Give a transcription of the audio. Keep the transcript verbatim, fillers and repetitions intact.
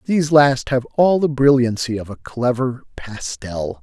These last have all the brilliancy of a clever pastel.